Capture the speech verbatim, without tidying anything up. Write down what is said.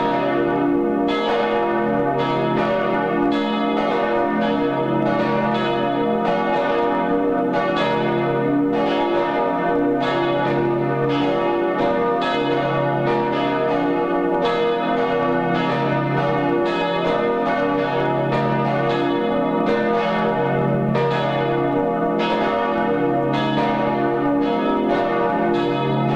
(no speech)